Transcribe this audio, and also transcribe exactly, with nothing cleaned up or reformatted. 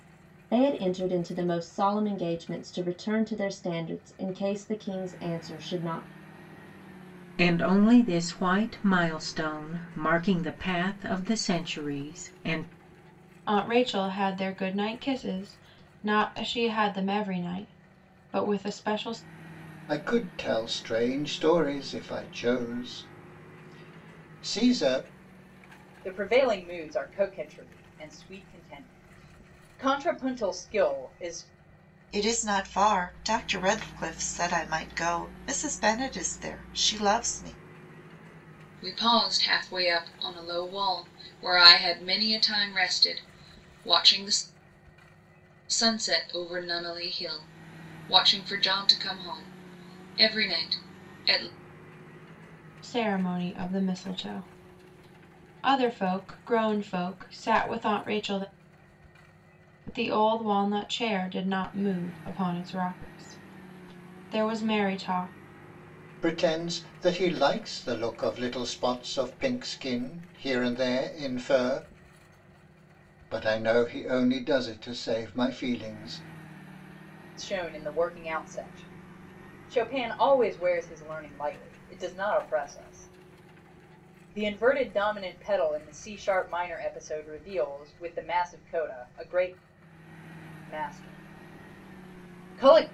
They had entered into the most solemn engagements to return to their standards in case the king's answer should not. And only this white milestone, marking the path of the centuries, and Aunt Rachel had their good-night kisses, not as she had them every night, but with a special... I could tell strange stories if I chose. Caesar... The prevailing moods are coquetry and sweet content. Contrapuntal skill is... It is not far. Doctor Redcliffe said I might go. Missus Bennet is there. She loves me. We paused halfway up on a low wall, where I had many a time rested, watching the sunset over Nunneley Hill, watching for John to come home, every night, at ceremony of the mistletoe. Other folk, grown folk, sat with Aunt Rachel, but the old walnut chair did not move upon its rockers. There was merry talk. Pretends that he likes the look of little spots of pink skin here and there in fur, but I know he only does it to save my feelings. It's shown in the working out section. Chopin always wears his learning lightly. It does not oppress us. The inverted dominant pedal in the C-sharp minor episode reveals, with the massive coda, a great master. Cullen